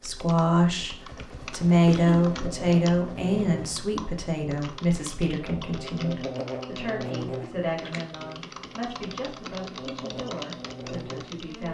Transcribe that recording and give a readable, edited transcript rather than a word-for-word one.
Squash, tomato, potato, and sweet potato, Mrs. Peterkin continued. The turkey, said Agamemnon, must be just above the kitchen door, but to be found